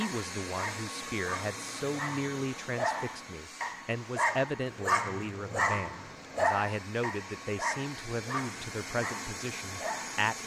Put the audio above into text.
He was the one whose spear had so nearly transfixed me, and was evidently the leader of the band, as I had noted that they seemed to have moved to their present position at